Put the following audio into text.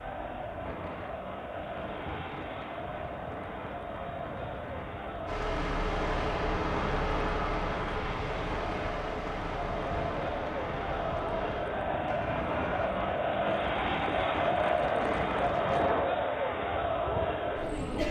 (no speech)